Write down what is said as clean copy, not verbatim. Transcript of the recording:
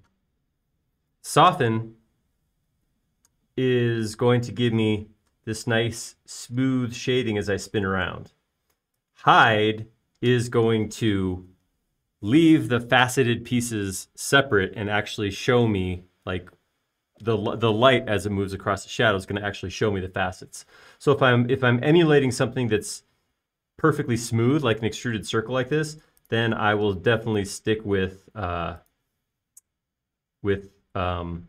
Soften is going to give me this nice smooth shading as I spin around. Hide is going to leave the faceted pieces separate and actually show me, like, the light as it moves across the shadow is going to actually show me the facets. So if I'm emulating something that's perfectly smooth, like an extruded circle like this, then I will definitely stick with